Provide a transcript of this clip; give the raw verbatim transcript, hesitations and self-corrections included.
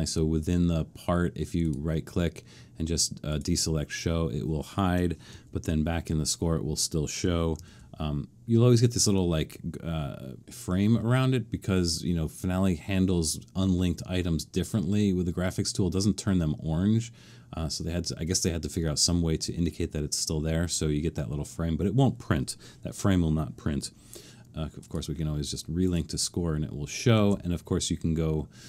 So within the part, if you right click and just uh, deselect show, it will hide, but then back in the score it will still show. Um, you'll always get this little like uh, frame around it because, you know, Finale handles unlinked items differently with the graphics tool. It doesn't turn them orange. Uh, so they had to, I guess they had to figure out some way to indicate that it's still there. So you get that little frame, but it won't print. That frame will not print. Uh, of course, we can always just relink to score and it will show. And of course, you can go